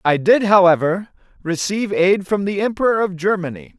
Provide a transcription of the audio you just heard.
I did, however, receive aid from the Emperor of Germany.